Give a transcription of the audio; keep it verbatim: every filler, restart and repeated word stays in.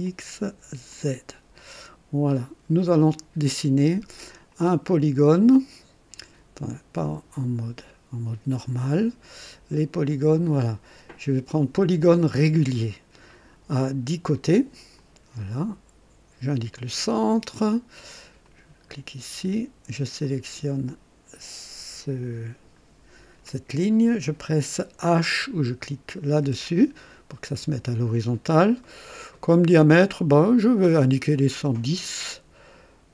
X, Z. Voilà, nous allons dessiner un polygone, enfin, pas en mode, en mode normal. Les polygones, voilà, je vais prendre polygone régulier à dix côtés. Voilà, j'indique le centre, je clique ici, je sélectionne ce, cette ligne, je presse H ou je clique là-dessus pour que ça se mette à l'horizontale. Comme diamètre, ben, je vais indiquer les cent dix.